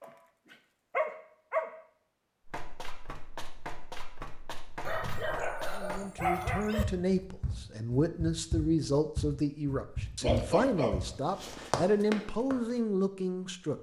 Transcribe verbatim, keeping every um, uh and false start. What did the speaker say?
I want to return to Naples and witness the results of the eruption, and finally stopped at an imposing-looking structure.